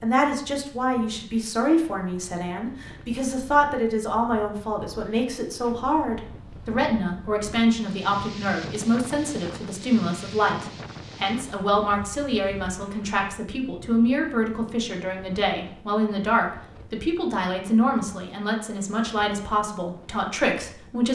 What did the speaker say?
And that is just why you should be sorry for me, said Anne, because the thought that it is all my own fault is what makes it so hard. The retina, or expansion of the optic nerve, is most sensitive to the stimulus of light. Hence, a well-marked ciliary muscle contracts the pupil to a mere vertical fissure during the day, while in the dark, the pupil dilates enormously and lets in as much light as possible, taught tricks, which is